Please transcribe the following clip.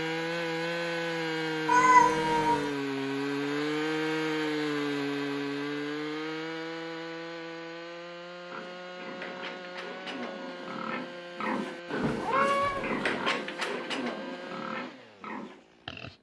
(no speech)